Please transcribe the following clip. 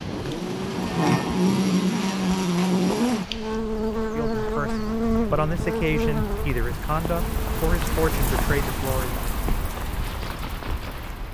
But on this occasion, either his conduct or his fortune betrayed the glory.